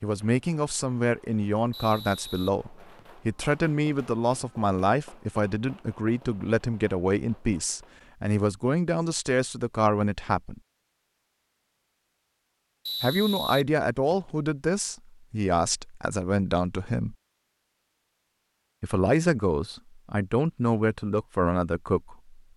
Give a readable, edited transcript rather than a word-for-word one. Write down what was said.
He was making off somewhere in yon car that's below. He threatened me with the loss of my life if I didn't agree to let him get away in peace, and he was going down the stairs to the car when it happened. "Have you no idea at all who did this?" he asked as I went down to him. If Eliza goes, I don't know where to look for another cook.